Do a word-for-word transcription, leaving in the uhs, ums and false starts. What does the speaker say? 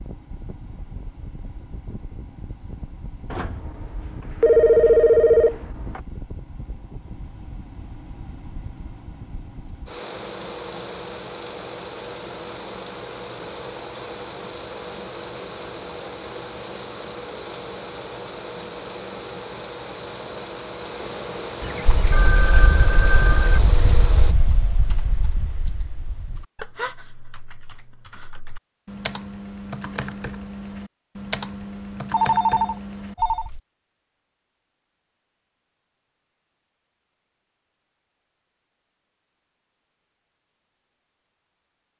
(no speech)